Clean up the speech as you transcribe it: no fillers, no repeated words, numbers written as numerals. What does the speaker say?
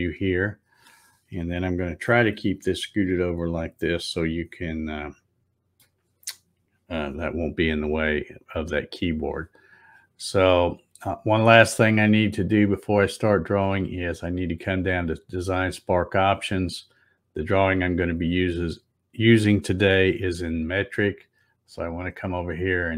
here. And then I'm going to try to keep this scooted over like this so you can, that won't be in the way of that keyboard. So one last thing I need to do before I start drawing is I need to come down to Design Spark Options. The drawing I'm going to be using today is in metric. So I want to come over here and